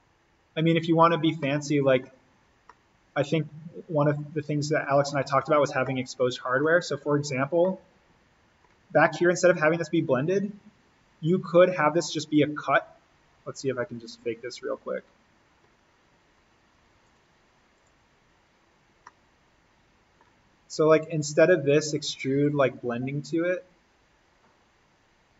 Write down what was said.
I mean, if you want to be fancy, like, I think one of the things that Alex and I talked about was having exposed hardware. So for example, back here, instead of having this be blended, you could have this just be a cut. Let's see if I can just fake this real quick. So like instead of this extrude like blending to it,